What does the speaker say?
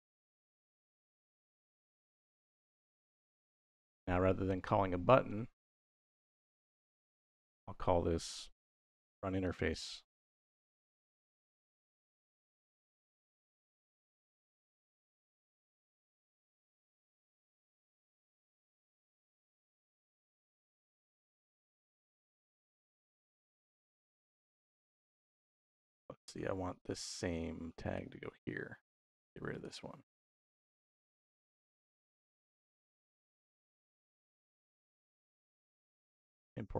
Now, rather than calling a button, I'll call this run interface. Let's see, I want this same tag to go here. Get rid of this one. Import